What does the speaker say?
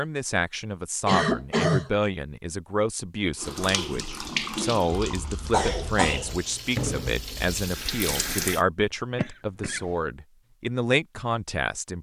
This action of a sovereign in rebellion is a gross abuse of language. So is the flippant phrase which speaks of it as an appeal to the arbitrament of the sword. In the late contest